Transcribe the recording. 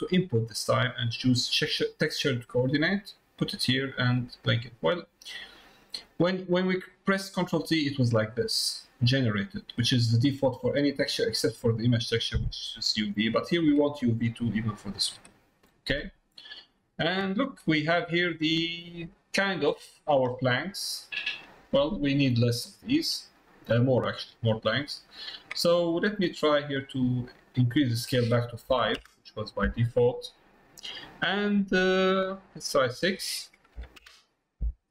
to input the style and choose textured coordinate, put it here and link it. Well, when we press Ctrl-T, it was like this, generated, which is the default for any texture except for the image texture, which is UV. But here we want UV too, even for this one. Okay, and look, we have here the kind of our planks. Well, we need less of these, more actually, more planks. So let me try here to increase the scale back to 5, which was by default, and let's try 6.